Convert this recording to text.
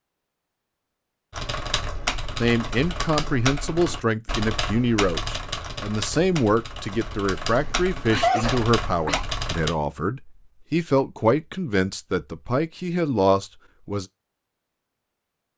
Same incomprehensible strength in a puny roach, and the same work to get the refractory fish into her power, Ned offered. He felt quite convinced that the pike he had lost was